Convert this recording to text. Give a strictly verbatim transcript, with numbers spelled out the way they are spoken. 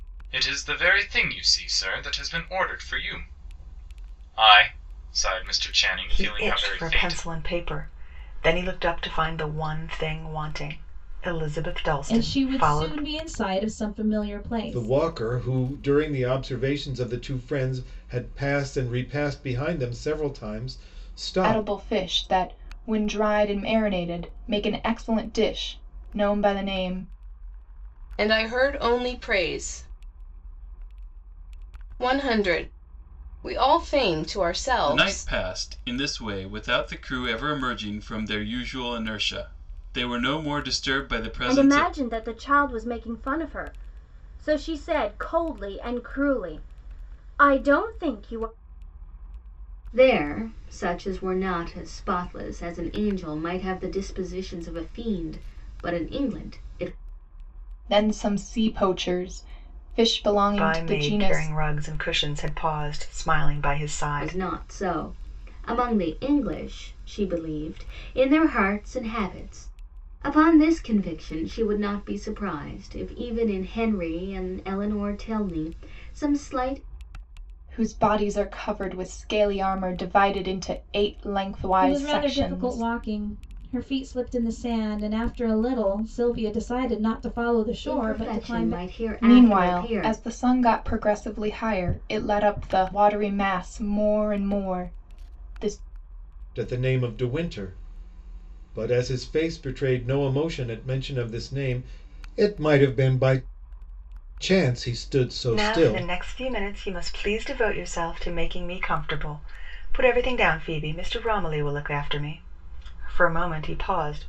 "It is the very thing, you see, sir, that has been ordered for you." "Aye," sighed Mister Channing, he feeling how very faint. He itched for pencil and paper. Then he looked up to find the one thing wanting. Elizabeth Dalstan, and she would followed... soon be in sight of some familiar place. The walker, who, during the observations of the two friends, had passed and repassed behind them several times, stopped. Edible fish that, when dried and marinated, make an excellent dish, known by the name... And I heard only praise. One hundred. We all feign to ourselves. The night passed in this way without the crew ever emerging from their usual inertia. They were no more disturbed by the presence and imagined of... that the child was making fun of her. So she said, coldly and cruelly, "I don't think you are..." There, such as were not as spotless as an angel might have the dispositions of a fiend, but in England it... Then some sea poachers, fish belonging by to the maid genus... carrying rugs and cushions had paused, smiling by his side. Was not so. Among the English, she believed, in their hearts and habits. Upon this conviction she would not be surprised if even in Henry and Eleanor Tilney some slight... whose bodies are covered with scaly armor divided into eight lengthwise sections. It was rather sections. difficult walking. Her feet slipped in the sand, and after a little, Sylvia decided not to follow the shore, but to climb it. Meanwhile, as the sun got progressively higher, it lit up the watery mass more and more. This... at the name of De Winter. But as his face betrayed no emotion at mention of this name, it might have been by chance he stood so now, still. Now, for the next few minutes, you must please devote yourself to making me comfortable. Put everything down, Phoebe. Mister Romilly will look after me. For a moment he paused.